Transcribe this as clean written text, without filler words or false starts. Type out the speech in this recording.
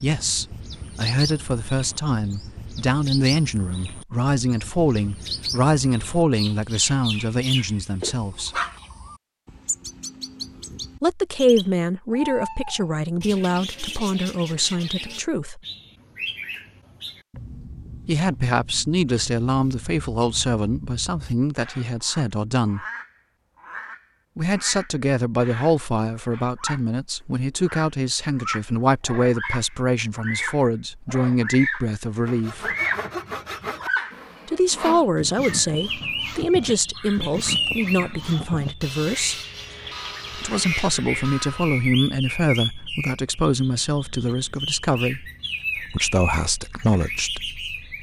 Yes, I heard it for the first time, down in the engine room, rising and falling like the sound of the engines themselves. Let the caveman, reader of picture writing, be allowed to ponder over scientific truth. He had perhaps needlessly alarmed the faithful old servant by something that he had said or done. We had sat together by the hall fire for about 10 minutes when he took out his handkerchief and wiped away the perspiration from his forehead, drawing a deep breath of relief. To these followers, I would say, the Imagist impulse need not be confined to verse. It was impossible for me to follow him any further without exposing myself to the risk of discovery. Which thou hast acknowledged.